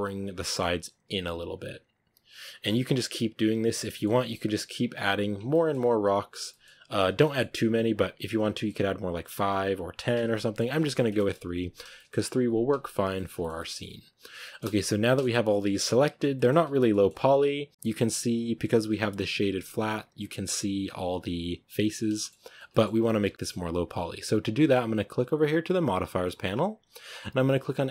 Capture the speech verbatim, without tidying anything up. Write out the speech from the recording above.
bring the sides in a little bit. And you can just keep doing this. If you want, you can just keep adding more and more rocks. Uh, don't add too many, but if you want to, you could add more, like five or ten or something. I'm just going to go with three because three will work fine for our scene. Okay, so now that we have all these selected, they're not really low poly. You can see, because we have this shaded flat, you can see all the faces, but we want to make this more low poly. So to do that, I'm going to click over here to the modifiers panel, and I'm going to click on